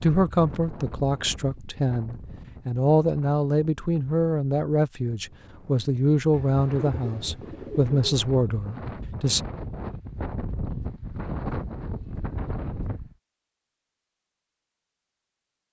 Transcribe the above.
To her comfort the clock struck 10, and all that now lay between her and that refuge was the usual round of the house with Mrs. Wardour.